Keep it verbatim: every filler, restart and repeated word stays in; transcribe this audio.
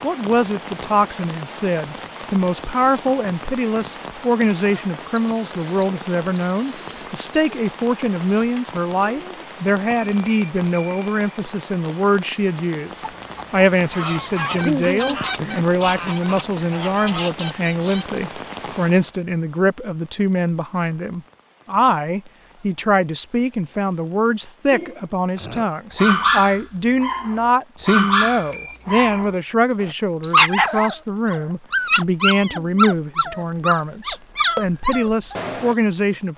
What was it that Thaksin had said? The most powerful and pitiless organization of criminals the world has ever known? At stake a fortune of millions, her life? There had indeed been no overemphasis in the words she had used. "I have answered you," said Jimmie Dale, and relaxing the muscles in his arms let them hang limply for an instant in the grip of the two men behind him. "I?" He tried to speak and found the words thick upon his tongue. See? "I do not See? know." Then, with a shrug of his shoulders, recrossed the room and began to remove his torn garments. And pitiless organization of